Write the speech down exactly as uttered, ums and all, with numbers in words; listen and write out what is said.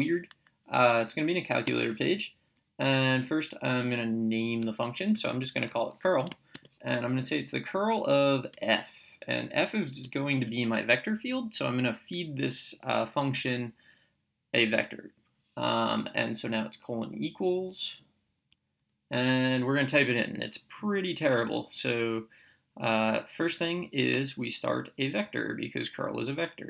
weird. Uh, it's going to be in a calculator page. And first, I'm going to name the function. So I'm just going to call it curl. And I'm going to say it's the curl of f. And f is going to be my vector field. So I'm going to feed this uh, function a vector. Um, and so now it's colon equals. And we're going to type it in. It's pretty terrible. So uh, first thing is we start a vector because curl is a vector.